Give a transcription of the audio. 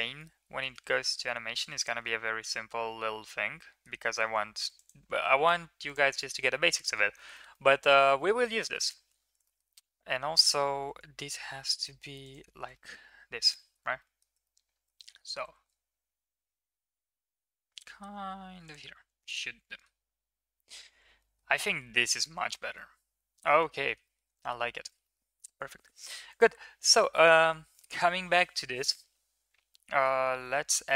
when it goes to animation is gonna be a very simple little thing, because I want you guys just to get the basics of it. But we will use this. And also this has to be like this, right? So kind of here should do. I think this is much better. Okay, I like it. Perfect. Good. So coming back to this, let's